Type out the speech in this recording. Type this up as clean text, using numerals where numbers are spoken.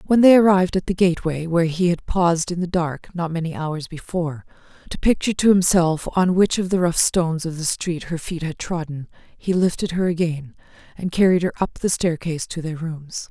When they arrived at the gateway where he had paused in the dark not many hours before, to picture to himself on which of the rough stones of the street her feet had trodden, he lifted her again, and carried her up the staircase to their rooms.